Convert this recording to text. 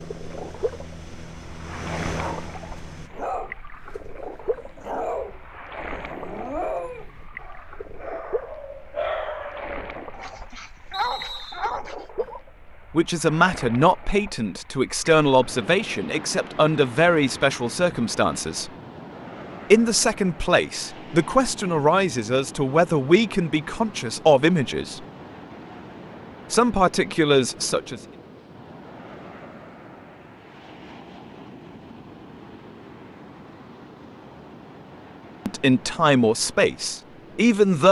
Which is a matter not patent to external observation except under very special circumstances. In the second place, the question arises as to whether we can be conscious of images. Some particulars, such as in time or space, even though